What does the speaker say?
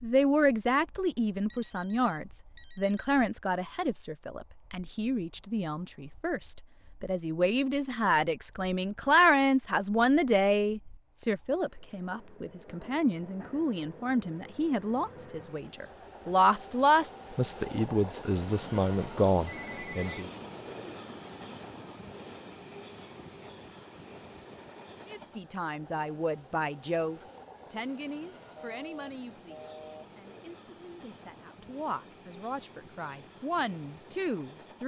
They were exactly even for some yards. Then Clarence got ahead of Sir Philip, and he reached the elm tree first. But as he waved his hat, exclaiming, "Clarence has won the day," Sir Philip came up with his companions and coolly informed him that he had lost his wager. Lost! Mr. Edwards is this moment gone, and "50 times I would, by Jove! 10 guineas for any money you please." And instantly they set out to walk, as Rochfort cried, "1, 2, 3."